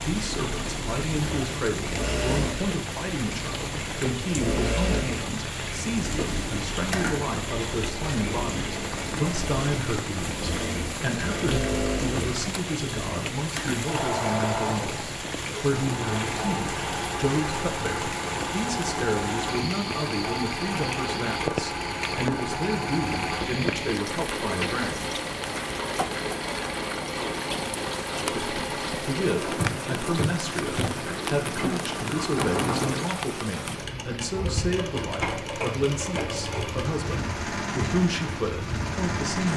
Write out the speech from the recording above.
These servants, gliding into his cradle, were on the point of biting the child, when he, with his own hands, seized them and strangled the life out of their slain bodies. Thus died Hercules, and after him he was received as a god amongst the immortals and men of Olympus, where he was entombed, Jove's cupbearer. These Hesperides were none other than the 3 daughters of Atlas, and it was their duty in which they were helped by a ram. To live, and Clytemnestra had the courage to disobey his unlawful command, and so saved the life of Lynceus, her husband, with whom she fled, at the same